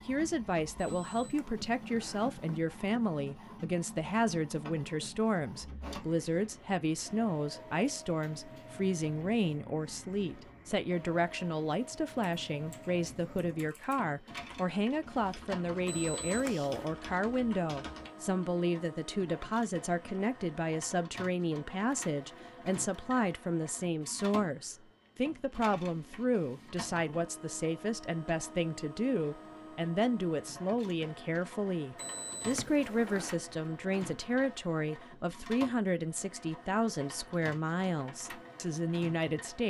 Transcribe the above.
Here is advice that will help you protect yourself and your family against the hazards of winter storms, blizzards, heavy snows, ice storms, freezing rain, or sleet. Set your directional lights to flashing, raise the hood of your car, or hang a cloth from the radio aerial or car window. Some believe that the two deposits are connected by a subterranean passage and supplied from the same source. Think the problem through, decide what's the safest and best thing to do, and then do it slowly and carefully. This great river system drains a territory of 360,000 square miles. This is in the United States.